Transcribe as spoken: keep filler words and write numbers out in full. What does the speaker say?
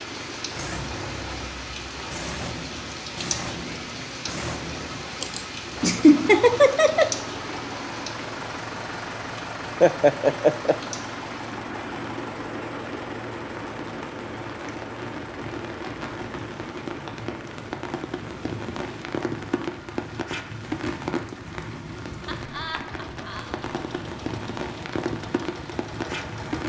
(no speech)